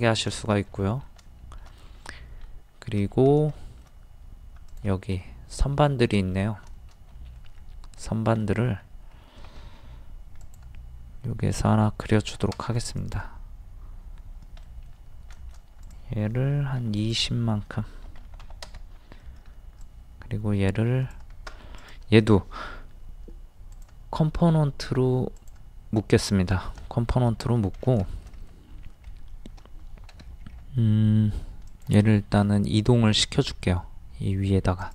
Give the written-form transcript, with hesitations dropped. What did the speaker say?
하실 수가 있고요. 그리고 여기 선반들이 있네요. 선반들을 여기에서 하나 그려주도록 하겠습니다. 얘를 한 20만큼, 그리고 얘도 컴포넌트로 묶겠습니다. 컴포넌트로 묶고 얘를 일단은 이동을 시켜줄게요. 이 위에다가